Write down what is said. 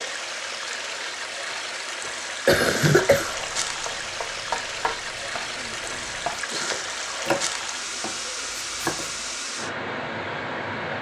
(no speech)